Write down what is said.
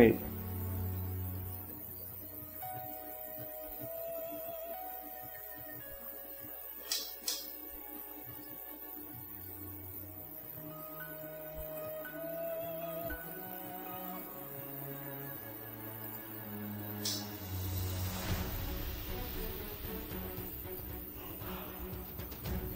(no speech)